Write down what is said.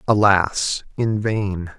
Alas, in vain.